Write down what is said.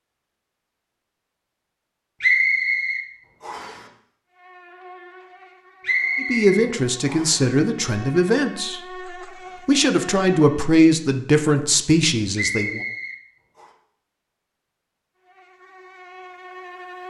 It may be of interest to consider the trend of events. We should have tried to appraise the different species as they